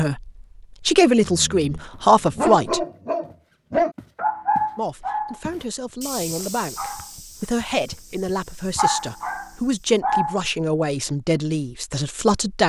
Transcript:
her. She gave a little scream, half of fright, off, and found herself lying on the bank, with her head in the lap of her sister, who was gently brushing away some dead leaves that had fluttered down